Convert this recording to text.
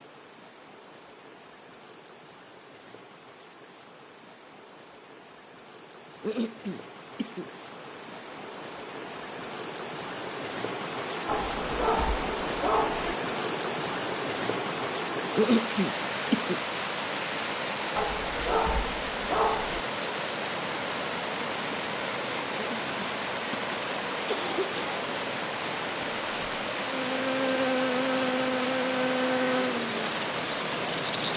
(no speech)